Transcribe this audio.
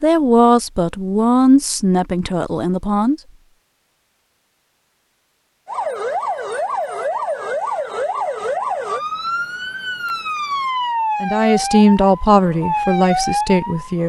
There was but one snapping turtle in the pond. And I esteemed all poverty for life's estate with you.